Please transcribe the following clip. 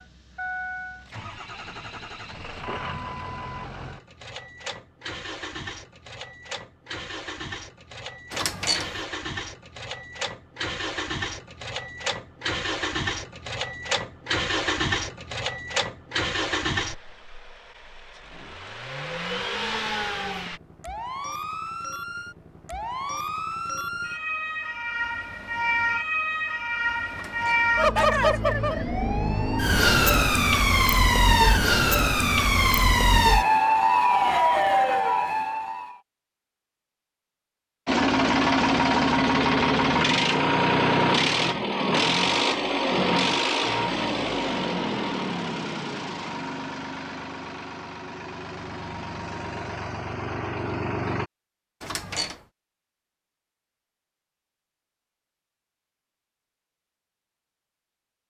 (no speech)